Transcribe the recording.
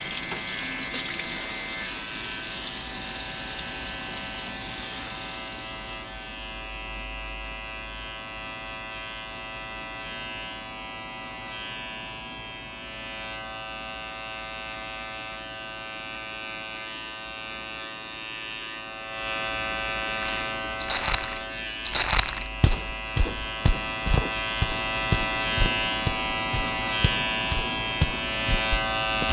(no speech)